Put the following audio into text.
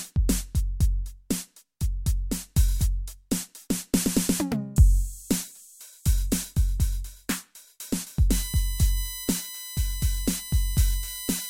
(no speech)